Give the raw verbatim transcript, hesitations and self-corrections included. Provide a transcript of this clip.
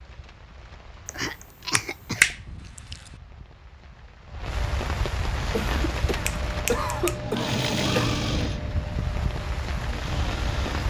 (no speech)